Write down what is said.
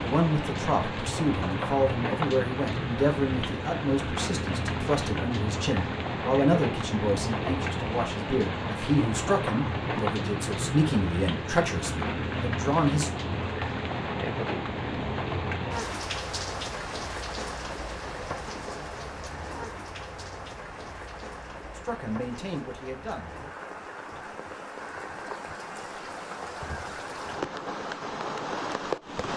The one with the trough pursued him and followed him everywhere he went, endeavoring with the utmost persistence to thrust it under his chin, while another kitchen boy seemed anxious to wash his beard. If he who struck him, though he did so sneakingly and treacherously, had drawn his... struck him, maintained what he had done.